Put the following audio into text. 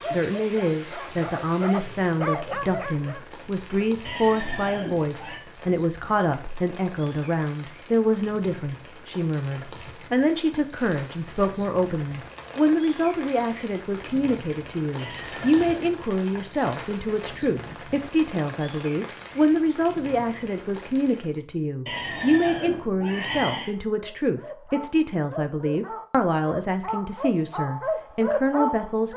Certain it is that the ominous sound of ducking was breathed forth by a voice, and it was caught up and echoed around. There was no difference, she murmured. And then she took courage and spoke more openly. When the result of the accident was communicated to you, you made inquiry yourself into its truth, its details, I believe. When the result of the accident was communicated to you, you made inquiry yourself into its truth, its details, I believe. Carlyle is asking to see you, sir, in Colonel Bethel's